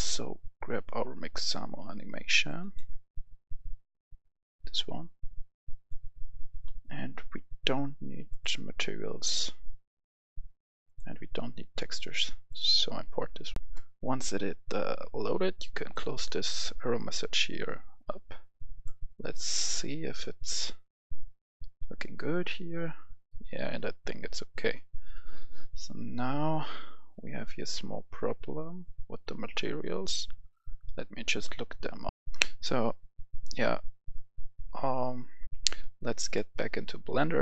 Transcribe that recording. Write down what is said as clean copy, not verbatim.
So grab our Mixamo animation, this one, and we don't need materials and we don't need textures, so import this. Once it is loaded, you can close this error message here up. Let's see if it's looking good here. Yeah, and I think it's okay. So now we have here a small problem with the materials. Let me just look them up. So yeah, let's get back into Blender